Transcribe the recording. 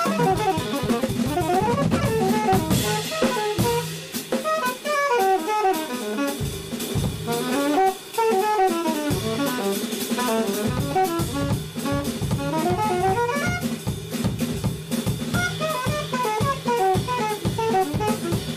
(no speech)